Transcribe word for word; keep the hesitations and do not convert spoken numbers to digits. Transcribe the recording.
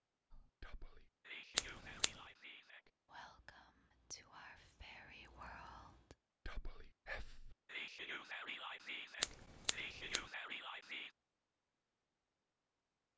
Welcome to our fairy world. W F.